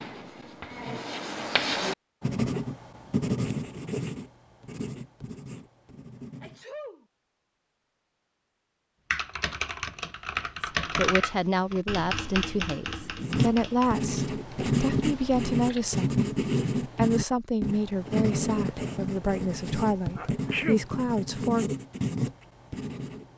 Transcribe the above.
but which had now relapsed into haze. Then at last Daphne began to notice something, and the something made her very sad from the brightness of twilight. These clouds forming